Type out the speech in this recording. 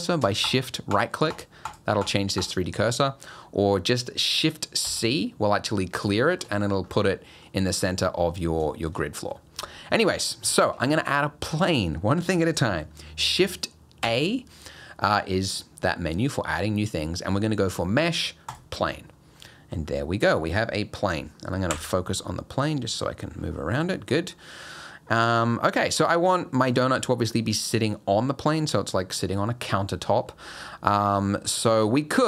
by shift right click. That'll change this 3D cursor, or just shift C will actually clear it and it'll put it in the center of your grid floor. Anyways, so I'm gonna add a plane, one thing at a time. Shift A is that menu for adding new things, and we're gonna go for mesh plane. And there we go, we have a plane. And I'm gonna focus on the plane just so I can move around it, good. Okay, so I want my donut to obviously be sitting on the plane, so it's like sitting on a countertop. So we could